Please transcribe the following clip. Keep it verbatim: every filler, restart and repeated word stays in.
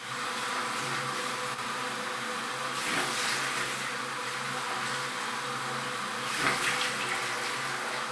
(no speech)